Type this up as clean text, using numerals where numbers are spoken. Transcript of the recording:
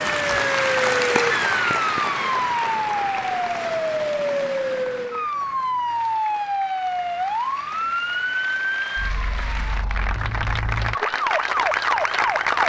(no speech)